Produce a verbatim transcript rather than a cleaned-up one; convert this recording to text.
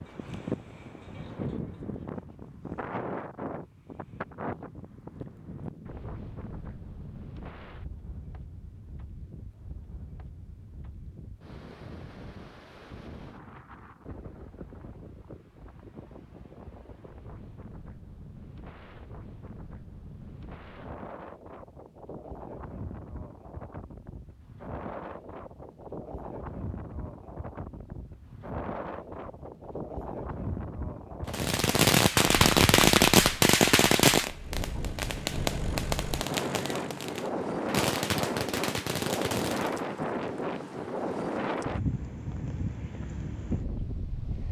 (no speech)